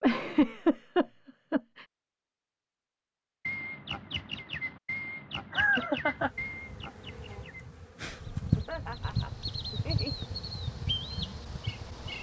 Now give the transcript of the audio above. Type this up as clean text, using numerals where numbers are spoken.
(no speech)